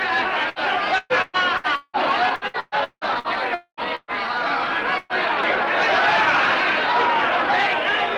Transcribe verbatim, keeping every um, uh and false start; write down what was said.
(no speech)